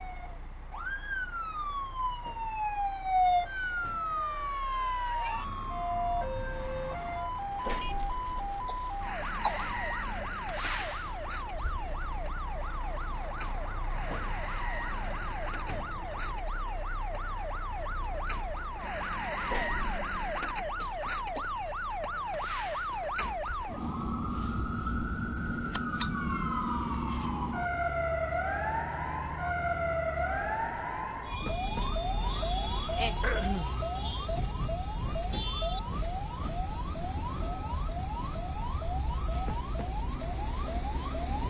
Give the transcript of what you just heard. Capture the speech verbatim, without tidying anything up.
Eh,